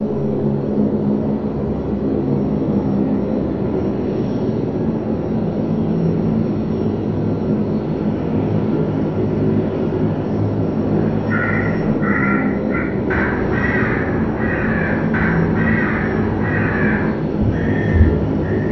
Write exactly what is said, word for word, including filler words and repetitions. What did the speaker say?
(no speech)